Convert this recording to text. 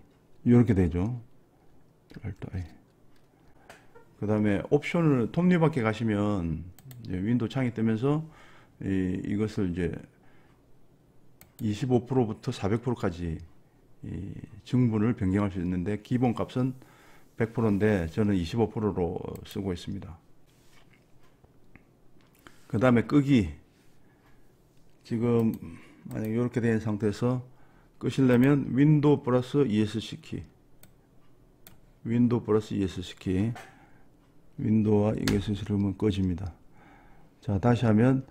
이렇게 되죠. 그 다음에 옵션을 톱니바퀴 가시면 이제 윈도우 창이 뜨면서 이것을 이제 25%부터 400%까지 증분을 변경할 수 있는데 기본 값은 100%인데 저는 25%로 쓰고 있습니다. 그 다음에 끄기. 지금 만약 이렇게 된 상태에서 끄시려면 윈도우 플러스 ESC 키, 윈도우 플러스 ESC 키, 윈도우와 ESC를 하면 꺼집니다. 자, 다시 하면